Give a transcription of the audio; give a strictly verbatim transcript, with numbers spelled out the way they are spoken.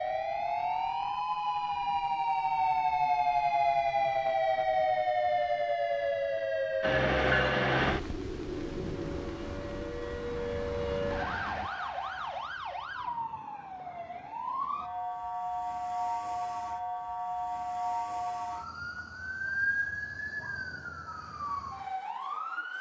(no speech)